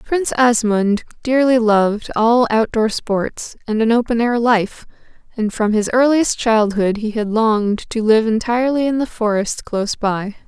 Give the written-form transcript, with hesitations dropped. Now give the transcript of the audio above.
Prince Asmund dearly loved all outdoor sports and an open-air life, and from his earliest childhood he had longed to live entirely in the forest close by.